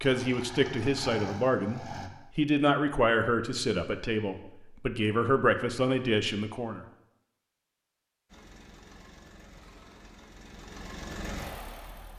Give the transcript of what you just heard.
because he would stick to his side of the bargain, he did not require her to sit up at table, but gave her her breakfast on a dish in the corner.